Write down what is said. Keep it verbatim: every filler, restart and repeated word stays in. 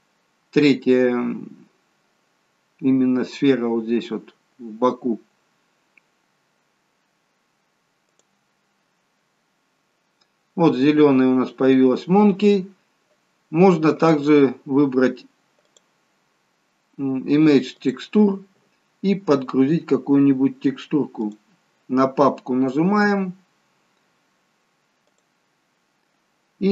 третья именно сфера вот здесь вот в боку. Вот зеленый у нас появилась Monkey. Можно также выбрать Image Texture и подгрузить какую-нибудь текстурку. На папку нажимаем.